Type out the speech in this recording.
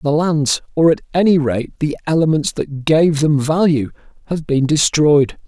The lands, or at any rate the elements that gave them value, have been destroyed.